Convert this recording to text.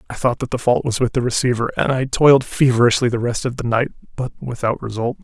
I thought that the fault was with the receiver, and I toiled feverishly the rest of the night, but without result.